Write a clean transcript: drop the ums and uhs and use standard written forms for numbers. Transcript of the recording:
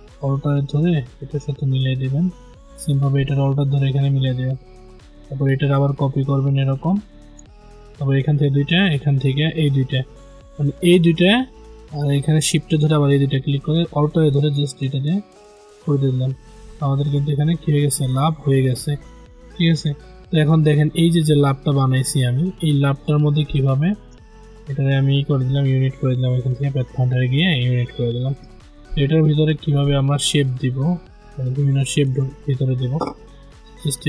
alter ধরে এটার সাথে মিলিয়ে দিবেন সেমভাবে এটার অল্টার ধরে এখানে মিলিয়ে দিবেন তারপর এটার আবার কপি করবেন এরকম তারপর এখান থেকে দুইটা এখান থেকে এই দুইটা মানে এই দুইটা আর এখানে শিফটে ধরে আবার এই দুইটা ক্লিক করে অল্টারে ধরে জাস্ট এটা দিয়ে করে দিলাম আমাদের কিন্তু এখানে কি হয়ে গেছে লাভ হয়ে গেছে ঠিক আছে তো এখন দেখেন এই যে লাভটা বানাইছি আমি এই লাভটার মধ্যে কিভাবে এটারে আমি করে দিলাম ইউনিট করে দিলাম এখান থেকে প্যাথফাইন্ডারে গিয়ে ইউনিট করে দিলাম এটার ভিতরে কিভাবে আমরা শেপ দিব বিভিন্ন শেপ ভিতরে দেব